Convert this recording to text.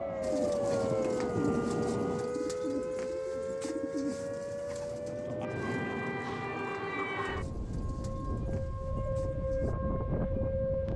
(no speech)